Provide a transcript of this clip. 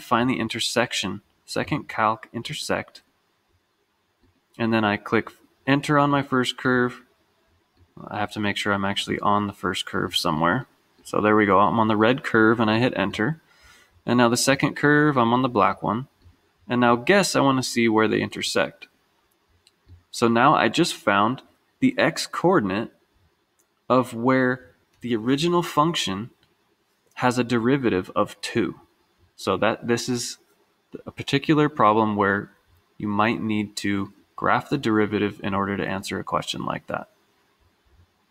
find the intersection. Second calc, intersect. And then I click enter on my first curve. I have to make sure I'm actually on the first curve somewhere. So there we go. I'm on the red curve and I hit enter. And now the second curve, I'm on the black one. And now guess I want to see where they intersect. So now I just found the x coordinate of where the original function has a derivative of 2. So this is a particular problem where you might need to graph the derivative in order to answer a question like that.